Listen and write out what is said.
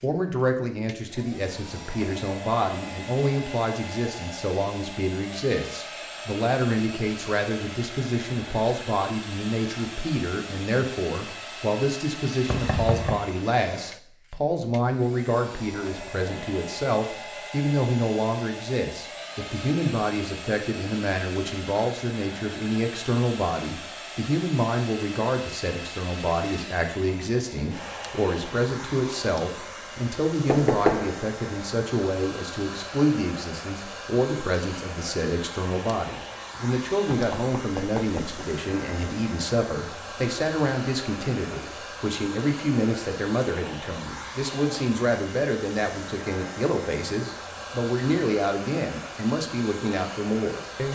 Former directly answers to the essence of Peter's own body and only implies existence so long as Peter exists. The latter indicates rather the disposition of Paul's body than the nature of Peter, and therefore, while this disposition of Paul's body lasts, Paul's mind will regard Peter as present to itself, even though he no longer exists. If the human body is affected in a manner which involves the nature of any external body, the human mind will regard the said external body as actually existing, or as present to itself, until the human body be affected in such a way as to exclude the existence or the presence of the said external body. When the children got home from the nutting expedition and had eaten supper, they sat around discontentedly, wishing every few minutes that their mother had returned. "This wood seems rather better than that we took in at Yellow Face's, but we're nearly out again, and must be looking out for more."